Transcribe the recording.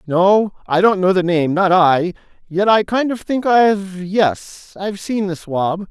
No, I don't know the name, not I. Yet I kind of think I've seen the swab.